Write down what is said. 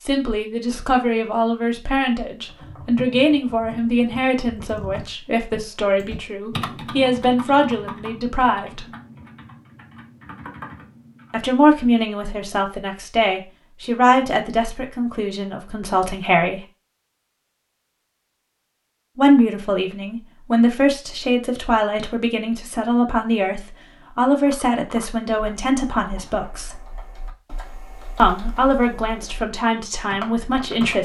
simply the discovery of Oliver's parentage, and regaining for him the inheritance of which, if this story be true, he has been fraudulently deprived. After more communing with herself the next day, she arrived at the desperate conclusion of consulting Harry. One beautiful evening, when the first shades of twilight were beginning to settle upon the earth, Oliver sat at this window intent upon his books. Oliver glanced from time to time with much interest